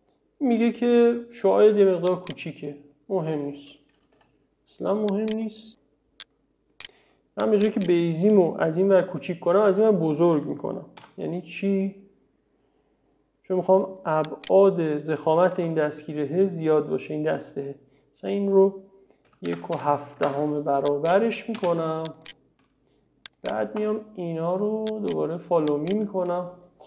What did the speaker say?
میگه که شعاع یه مقدار کوچیکه، مهم نیست، اصلا مهم نیست. من به جایی که بیزیمو از این ور کوچیک کنم از این ور بزرگ میکنم. یعنی چی؟ چون میخوام ابعاد ضخامت این دستگیره زیاد باشه، این دسته. مثلا این رو 1/7 برابرش میکنم، بعد میام اینا رو دوباره فالومی میکنم.